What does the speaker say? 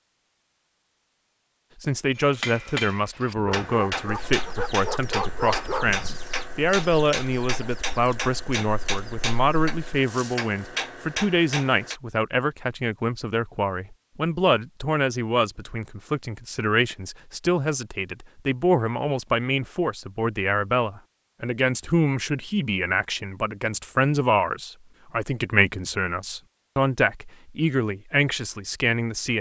Since they judged that thither must Rivarol go to refit before attempting to cross to France, the Arabella and the Elizabeth ploughed briskly northward with a moderately favourable wind for 2 days and nights without ever catching a glimpse of their quarry. When Blood, torn as he was between conflicting considerations, still hesitated, they bore him almost by main force aboard the Arabella. "And against whom should he be in action but against friends of ours? I think it may concern us." On deck, eagerly, anxiously scanning the sea